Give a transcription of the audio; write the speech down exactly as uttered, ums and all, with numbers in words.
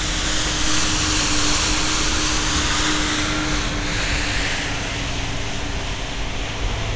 (no speech)